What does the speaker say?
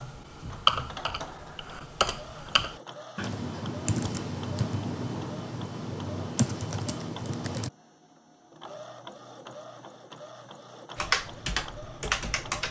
(no speech)